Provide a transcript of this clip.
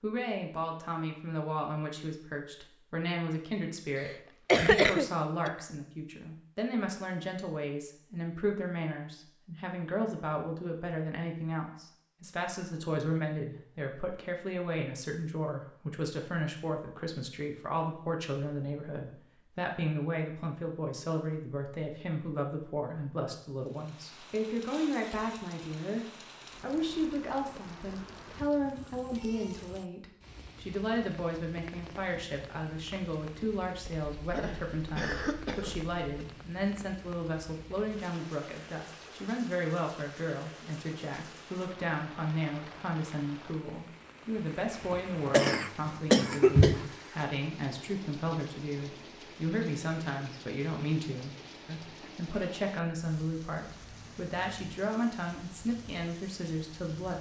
"Hooray!" bawled Tommy from the wall on which he was perched, for Nan was a kindred spirit, and he foresaw larks in the future. Then they must learn gentle ways, and improve their manners, and having girls about will do it better than anything else. As fast as the toys were mended, they were put carefully away in a certain drawer, which was to furnish forth a Christmas tree for all the poor children of the neighborhood, that being the way the Plumfield boys celebrated the birthday of Him who loved the poor and blessed the little ones. "If you're going right back, my dear, I wish you'd look Elsa up and tell her I won't be in till late." She delighted the boys by making a fire ship out of a shingle with 2 large sails wet with turpentine, which she lighted, and then sent the little vessel floating down the brook at dusk. "She runs very well for a girl," answered Jack, who looked down upon Nan with condescending approval. "You are the best boy in the world," promptly answered Lucy, adding, as truth compelled her to do, "You hurt me sometimes, but you don't mean to," and put a check on this unruly part. With that she drew out my tongue and snipped the end with her scissors till the blood